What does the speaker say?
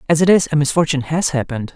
As it is, a misfortune has happened.